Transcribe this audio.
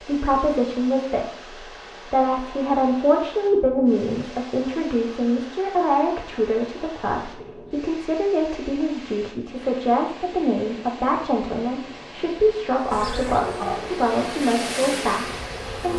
The proposition was this: that as he had unfortunately been the means of introducing Mr. Alaric Tudor to the club, he considered it to be his duty to suggest that the name of that gentleman should be struck off the ballot to most fact, and